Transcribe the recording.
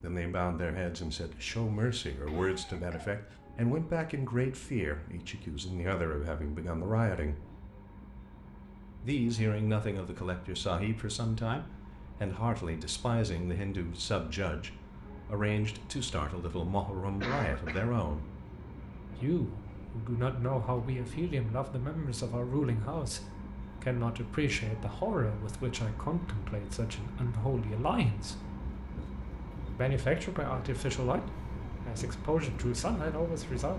Then they bowed their heads and said, "Show mercy," or words to that effect, and went back in great fear, each accusing the other of having begun the rioting. These, hearing nothing of the Collector Sahib for some time, and heartily despising the Hindu sub-judge, arranged to start a little Mohurrum riot of their own. "You, who do not know how we Ephelium love the members of our ruling house, cannot appreciate the horror with which I contemplate such an unholy alliance. Manufactured by artificial light, as exposure to sunlight always results